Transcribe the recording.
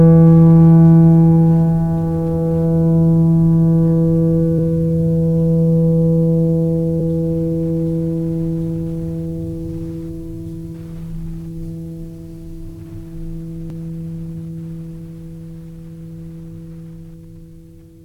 (no speech)